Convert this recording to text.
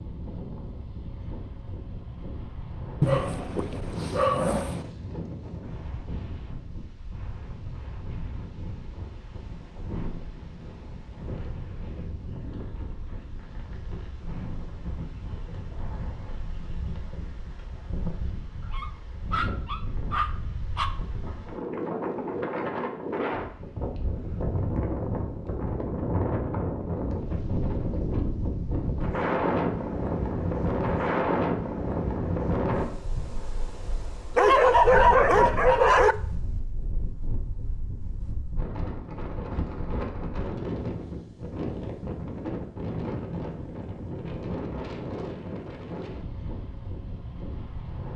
(no speech)